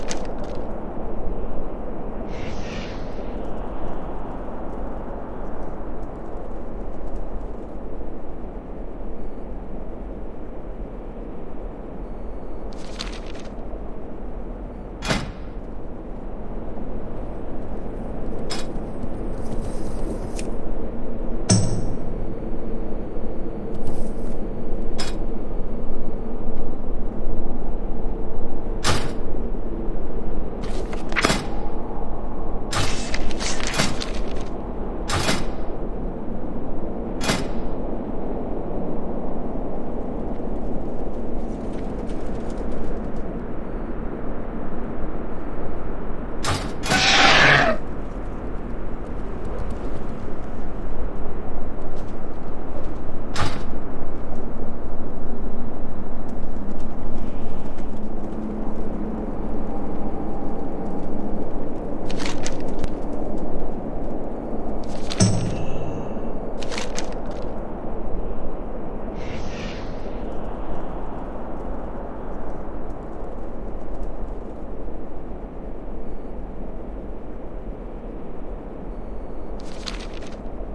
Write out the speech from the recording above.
(no speech)